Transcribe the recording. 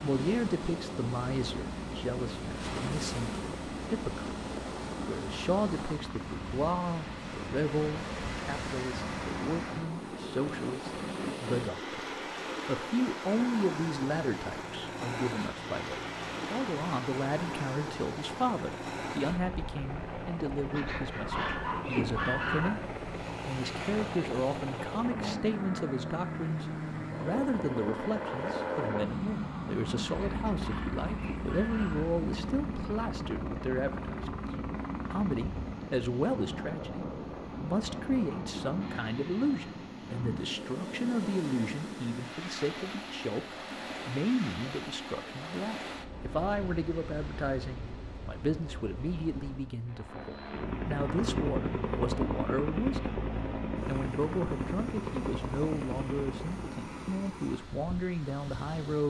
Molière depicts the miser, jealous man, innocent hypocrite, whereas Shaw depicts the bourgeois, the rebel, the capitalist, the workman, the socialist, the doctor. A few only of these latter types are given us by Locke. Farther on, the lad encountered Tilda's father, the unhappy king, and delivered his message. He is a doctriner, and his characters are often comic statements of his doctrines rather than the reflections of men and women. There is a solid house, if you like, but every wall is still plastered with their advertisements. Comedy, as well as tragedy, must create some kind of illusion, and the destruction of the illusion, even for the sake of the joke, may mean the destruction of life. If I were to give up advertising, my business would immediately begin to fall. Now this water was the water of wisdom, and when Bobo had drunk it, he was no longer a simpleton who was wandering down the high road